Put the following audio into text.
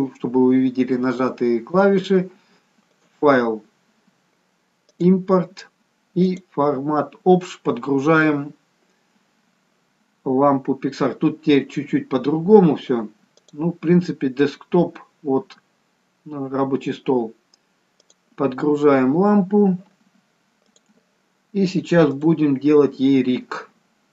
чтобы вы видели нажатые клавиши, файл, импорт и формат OBJ. Подгружаем лампу Pixar. Тут теперь чуть-чуть по-другому все. Ну, в принципе, десктоп, вот рабочий стол. Подгружаем лампу. И сейчас будем делать ей риг.